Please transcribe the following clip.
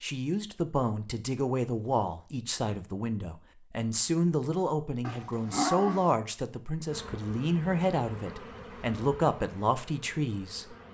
She used the bone to dig away the wall each side of the window, and soon the little opening had grown so large that the Princess could lean her head out of it and look up at lofty trees.